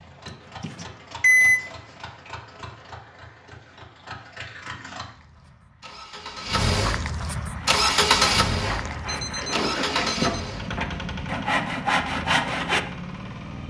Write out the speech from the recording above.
(no speech)